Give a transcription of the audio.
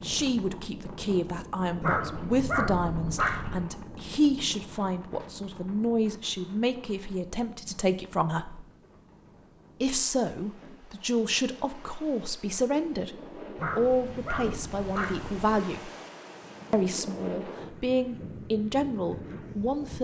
She would keep the key of that iron box with the diamonds, and he should find what sort of a noise she would make if he attempted to take it from her. If so, the jewel should of course be surrendered, or replaced by one of equal value. Very small, being in general 1/3